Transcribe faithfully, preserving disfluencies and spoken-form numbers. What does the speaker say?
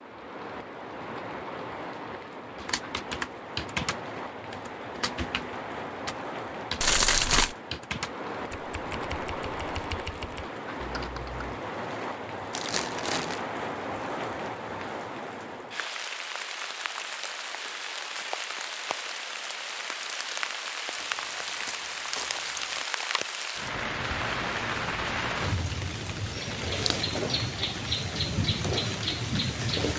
(no speech)